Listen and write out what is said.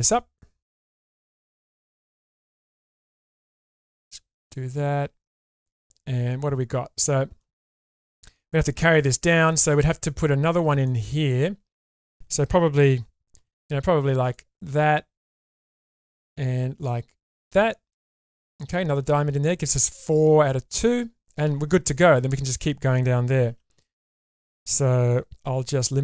this up. Let's do that. And what do we got? So we have to carry this down. So we'd have to put another one in here. So probably, probably like that and like that. Okay, another diamond in there gives us 4 out of 2, and we're good to go. Then we can just keep going down there. So I'll just limit